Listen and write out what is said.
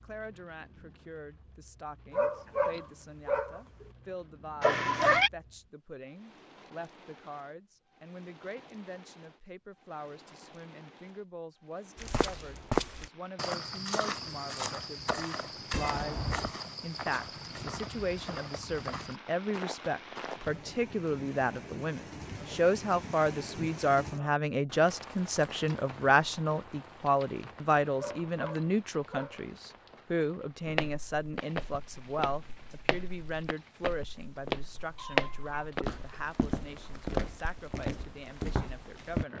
Clara Durrant procured the stockings, played the sonata, filled the vases, fetched the pudding, left the cards, and when the great invention of paper flowers to swim in finger bowls was discovered, was one of those who most marvelled at the brief lives. In fact, the situation of the servants in every respect, particularly that of the women, shows how far the Swedes are from having a just conception of rational equality, vitals even of the neutral countries, who, obtaining a sudden influx of wealth, appear to be rendered flourishing by the destruction which ravages the hapless nations who have sacrificed to the ambition of their governors.